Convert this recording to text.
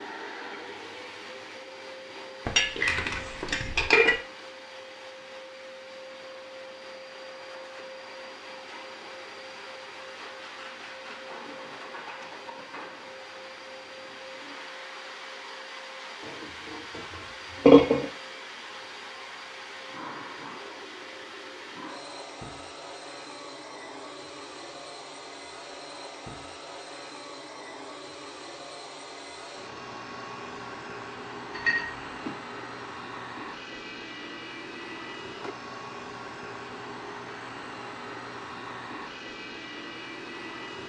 (no speech)